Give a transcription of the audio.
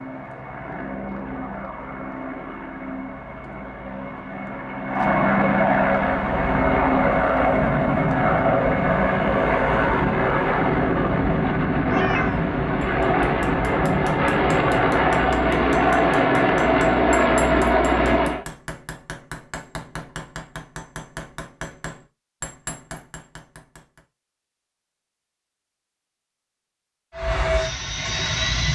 (no speech)